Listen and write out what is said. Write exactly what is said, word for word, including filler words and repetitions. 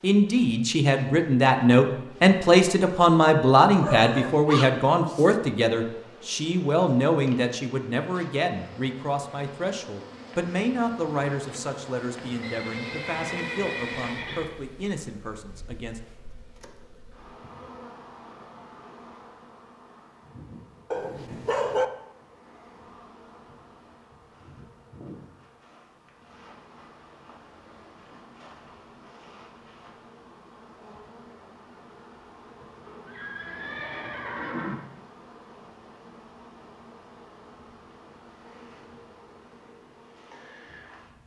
Indeed, she had written that note and placed it upon my blotting pad before we had gone forth together, she well knowing that she would never again recross my threshold. But may not the writers of such letters be endeavoring to fasten guilt upon perfectly innocent persons against